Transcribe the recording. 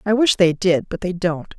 I wish they did, but they don't.